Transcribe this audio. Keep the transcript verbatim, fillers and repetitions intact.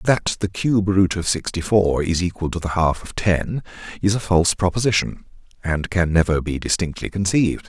that the cube root of sixty-four is equal to the half of ten is a false proposition, and can never be distinctly conceived.